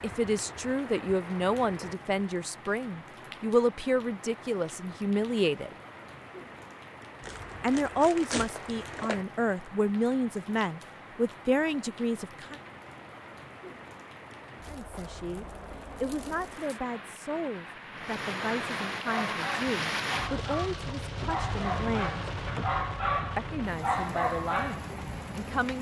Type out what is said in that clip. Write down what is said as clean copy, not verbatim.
If it is true that you have no one to defend your spring, you will appear ridiculous and humiliated. And there always must be on an earth where millions of men, with varying degrees of kindness, says she, it was not to their bad souls that the vices and crimes were due, but only to this question of land. Recognize him by the line, and coming